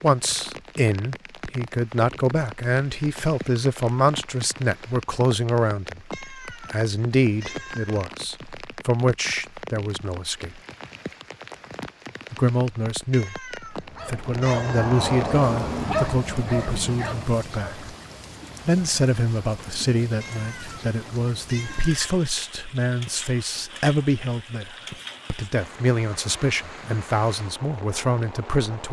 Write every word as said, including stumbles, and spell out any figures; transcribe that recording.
Once in, he could not go back, and he felt as if a monstrous net were closing around him, as indeed it was, from which there was no escape. The grim old nurse knew. If it were known that Lucy had gone, the coach would be pursued and brought back. Men said of him about the city that night that it was the peacefulest man's face ever beheld there. Put to death merely on suspicion, and thousands more were thrown into prison to